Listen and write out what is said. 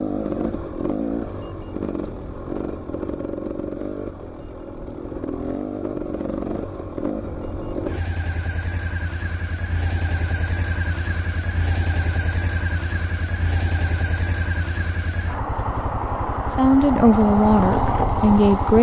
Sounded over the water and gave great